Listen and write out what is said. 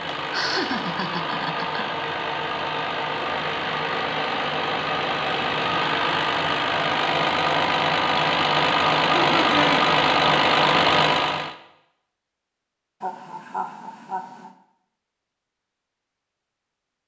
(no speech)